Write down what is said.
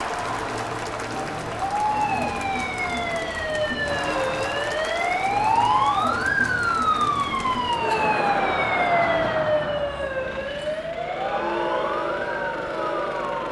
(no speech)